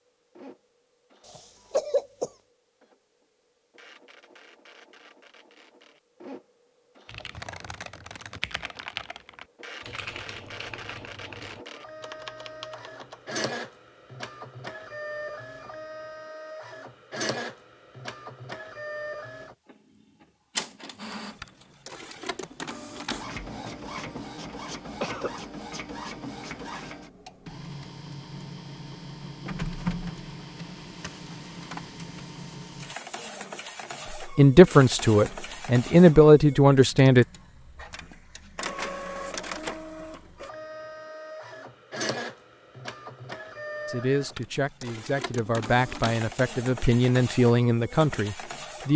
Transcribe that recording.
Indifference to it, and inability to understand it. It is to check the executive are backed by an effective opinion and feeling in the country.